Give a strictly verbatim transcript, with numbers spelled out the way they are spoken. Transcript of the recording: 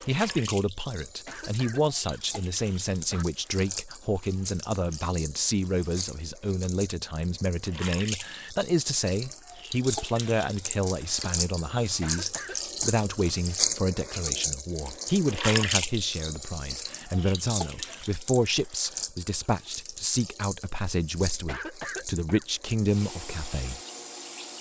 He has been called a pirate, and he was such in the same sense in which Drake, Hawkins, and other valiant sea rovers of his own and later times merited the name. That is to say, he would plunder and kill a Spaniard on the high seas without waiting for a declaration of war. He would fain have his share of the prize, and Verrazzano, with four ships, was dispatched to seek out a passage westward to the rich kingdom of Cathay.